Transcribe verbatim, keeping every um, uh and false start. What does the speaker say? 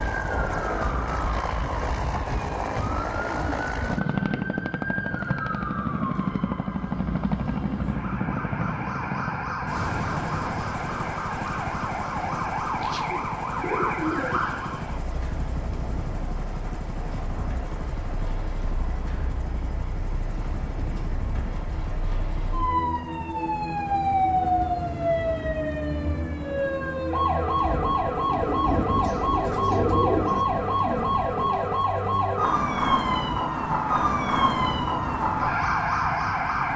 (no speech)